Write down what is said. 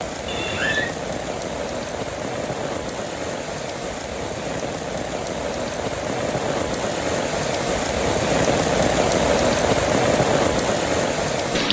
(no speech)